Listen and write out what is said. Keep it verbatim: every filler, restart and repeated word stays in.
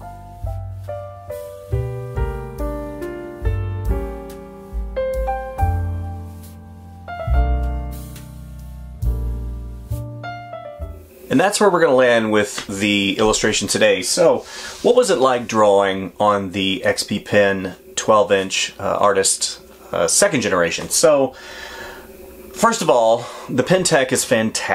And that's where we're going to land with the illustration today. So, what was it like drawing on the X P Pen twelve inch uh, Artist uh, second generation? So, first of all, the pen tech is fantastic.